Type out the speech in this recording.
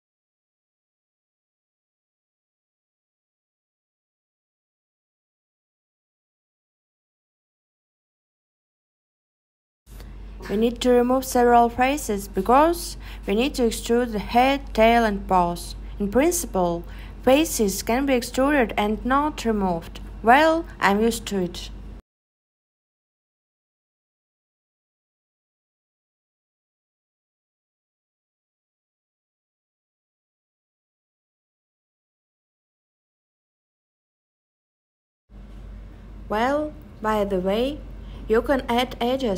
We need to remove several faces because we need to extrude the head, tail and paws. In principle, faces can be extruded and not removed. Well, I'm used to it. Well, by the way, you can add edges